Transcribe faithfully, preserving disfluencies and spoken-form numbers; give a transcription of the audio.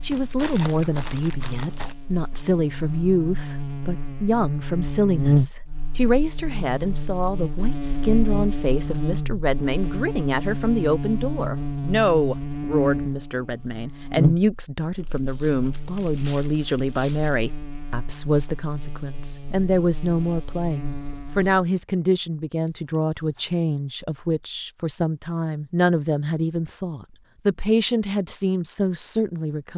She was little more than a baby yet, not silly from youth, but young from silliness. She raised her head and saw the white skin-drawn face of Mister Redmain grinning at her from the open door. "No!" roared Mister Redmain, and Mewks darted from the room, followed more leisurely by Mary. Perhaps was the consequence, and there was no more play. For now his condition began to draw to a change of which, for some time, none of them had even thought. The patient had seemed so certainly recovered.